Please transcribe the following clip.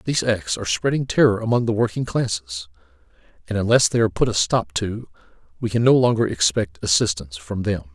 These acts are spreading terror among the working classes, and unless they are put a stop to, we can no longer expect assistance from them.